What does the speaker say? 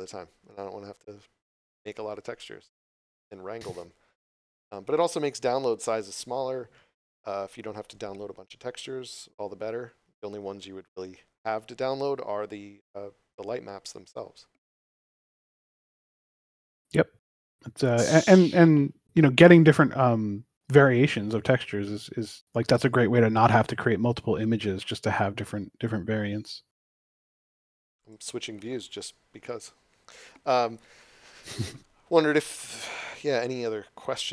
the time, and I don't want to have to make a lot of textures and wrangle them. But it also makes download sizes smaller. If you don't have to download a bunch of textures, all the better. The only ones you would really have to download are the light maps themselves. Yep. It's, and you know, getting different variations of textures is like, that's a great way to not have to create multiple images, just to have different variants. I'm switching views just because. Wondered if, yeah, any other questions?